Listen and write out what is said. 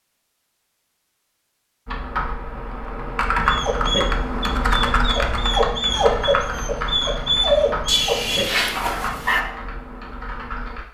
(no speech)